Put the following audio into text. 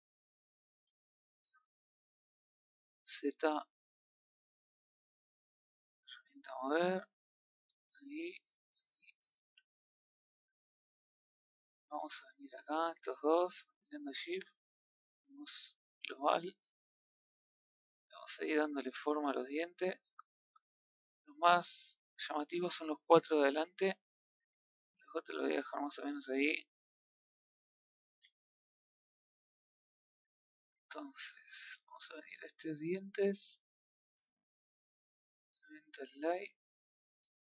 Z. Intentamos ver. Ahí. Vamos a venir acá, estos dos, manteniendo Shift. Vamos global. Vamos a ir dándole forma a los dientes. Los más llamativos son los 4 de adelante. Los otros los voy a dejar más o menos ahí. Entonces, vamos a venir a estos dientes. Elemental Light.